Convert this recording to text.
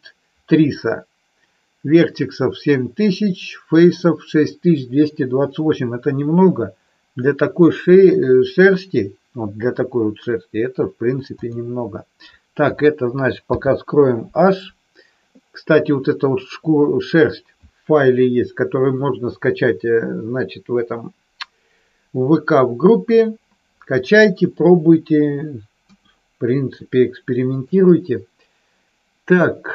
актриса. Вертексов 7000, фейсов 6228. Это немного. Для такой шерсти, вот для такой вот шерсти, это в принципе немного. Так, это значит, пока скроем H. Кстати, вот эта вот шерсть в файле есть, который можно скачать, значит, в этом ВК в группе. Качайте, пробуйте, в принципе, экспериментируйте. Так.